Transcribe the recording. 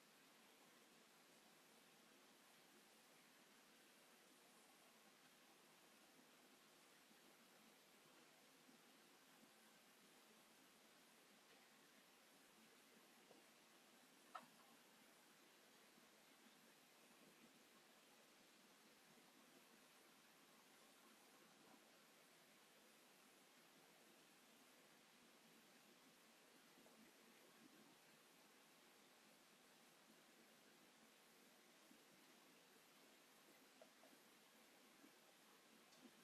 (no speech)